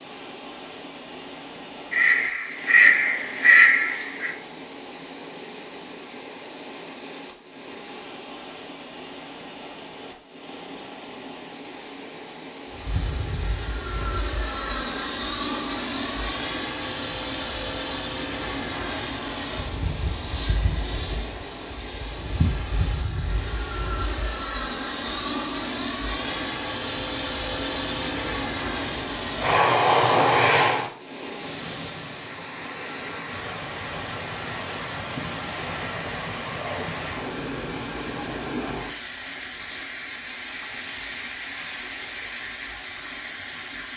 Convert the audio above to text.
(no speech)